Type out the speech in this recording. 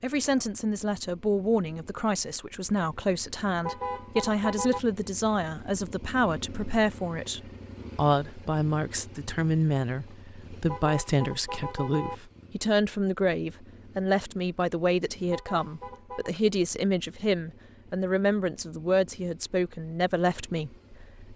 Every sentence in this letter bore warning of the crisis which was now close at hand, yet I had as little of the desire as of the power to prepare for it. Awed by Mark's determined manner, the bystanders kept aloof. He turned from the grave, and left me by the way that he had come, but the hideous image of him, and the remembrance of the words he had spoken, never left me.